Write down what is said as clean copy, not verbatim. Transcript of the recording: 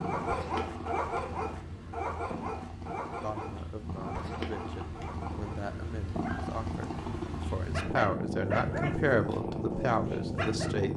dogma of God's religion, when that amendment is offered, for its powers are not comparable to the powers of the state